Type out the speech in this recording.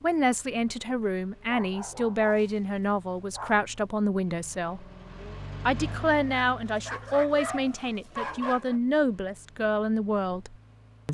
When Leslie entered her room, Annie, still buried in her novel, was crouched up on the windowsill. "I declare now, and I shall always maintain it, that you are the noblest girl in the world."